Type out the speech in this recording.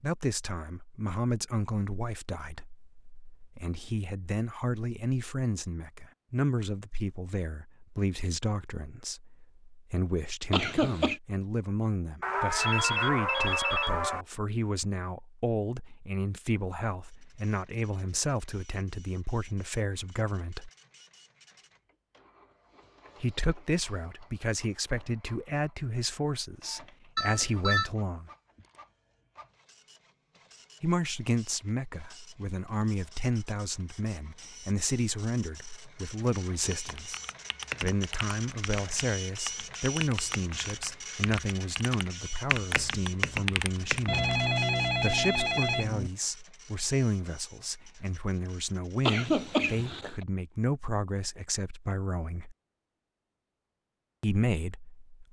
About this time, Muhammad's uncle and wife died, and he had then hardly any friends in Mecca. Numbers of the people there believed his doctrines and wished him to come and live among them. Basinas agreed to this proposal, for he was now old and in feeble health, and not able himself to attend to the important affairs of government. He took this route because he expected to add to his forces as he went along. He marched against Mecca with an army of 10,000 men, and the city surrendered with little resistance. But in the time of Belisarius, there were no steamships, and nothing was known of the power of steam for moving machinery. The ships or galleys were sailing vessels, and when there was no wind, they could make no progress except by rowing. He made